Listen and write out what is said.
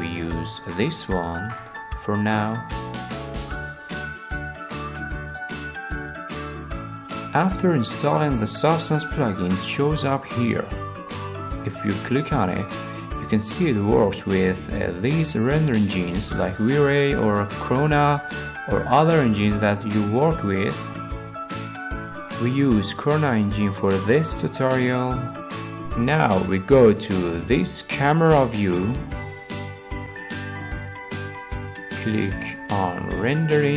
We use this one for now. After installing, the Substance plugin shows up here. If you click on it, you can see it works with these render engines like V-Ray or Corona or other engines that you work with. We use Corona engine for this tutorial. Now we go to this camera view, click on rendering.